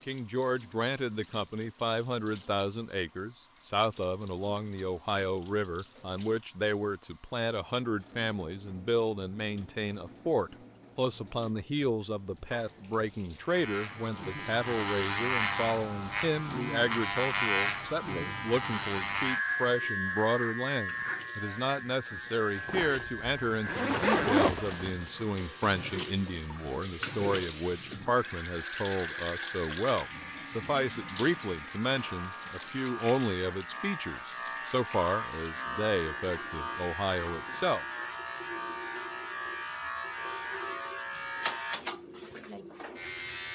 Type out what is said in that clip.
King George granted the company 500,000 acres south of and along the Ohio River, on which they were to plant 100 families and build and maintain a fort. Close upon the heels of the path-breaking trader went the cattle raiser, and following him the agricultural settler looking for cheap, fresh, and broader land. It is not necessary here to enter into the details of the ensuing French and Indian War, the story of which Parkman has told us so well. Suffice it briefly to mention a few only of its features, so far as they affected Ohio itself.